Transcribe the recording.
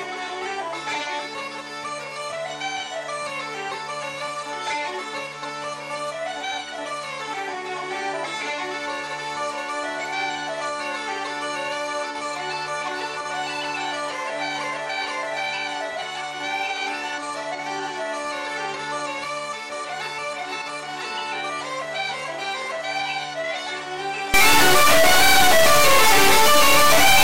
(no speech)